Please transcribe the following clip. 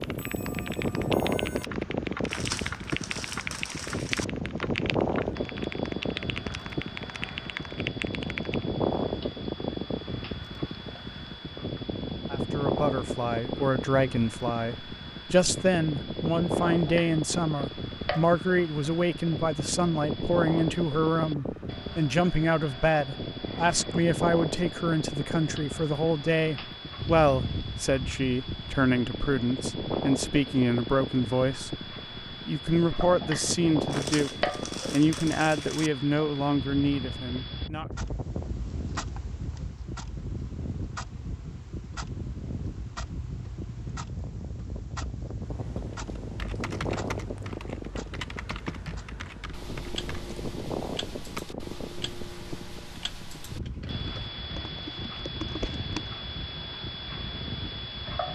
After a butterfly or a dragonfly. Just then, one fine day in summer, Marguerite was awakened by the sunlight pouring into her room, and jumping out of bed, asked me if I would take her into the country for the whole day. "Well," said she, turning to Prudence, and speaking in a broken voice, "you can report this scene to the Duke, and you can add that we have no longer need of him. Not..."